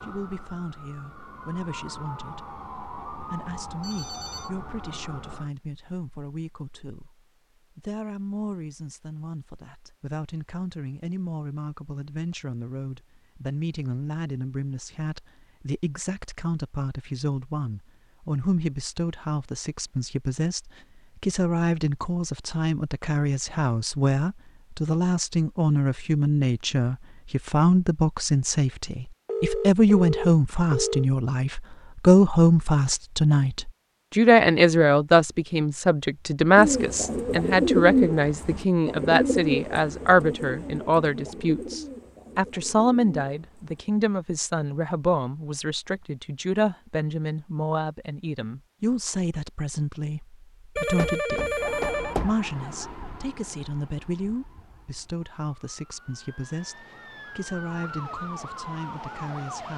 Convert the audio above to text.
She will be found here whenever she's wanted. And as to me, you're pretty sure to find me at home for a week or two. There are more reasons than one for that. Without encountering any more remarkable adventure on the road than meeting a lad in a brimless hat, the exact counterpart of his old one, on whom he bestowed half the sixpence he possessed, Kit arrived in course of time at a carrier's house, where, to the lasting honour of human nature, he found the box in safety. If ever you went home fast in your life, go home fast tonight. Judah and Israel thus became subject to Damascus, and had to recognize the king of that city as arbiter in all their disputes. After Solomon died, the kingdom of his son Rehoboam was restricted to Judah, Benjamin, Moab, and Edom. You'll say that presently, retorted Dick. Marchioness, take a seat on the bed, will you? Bestowed half the sixpence he possessed, Kit arrived in course of time at the carrier's house.